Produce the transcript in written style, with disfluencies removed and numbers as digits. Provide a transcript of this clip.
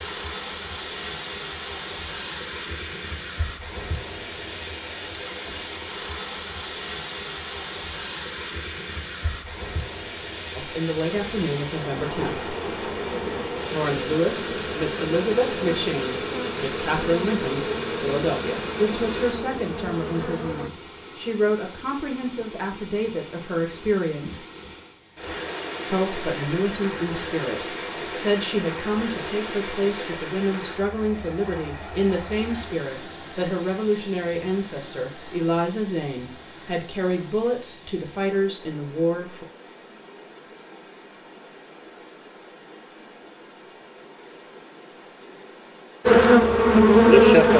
In the late afternoon of November 10th. Lawrence Lewis, Miss Elizabeth McShane, Miss Catherine Lincoln, Philadelphia. This was her second term of imprisonment. She wrote a comprehensive affidavit of her experience. Health but militant in spirit, said she had come to take her place with the women struggling for liberty in the same spirit that her revolutionary ancestor, Eliza Zane, had carried bullets to the fighters in the war for